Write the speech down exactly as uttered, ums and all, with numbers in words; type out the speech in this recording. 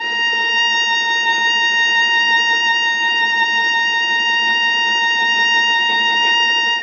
(no speech)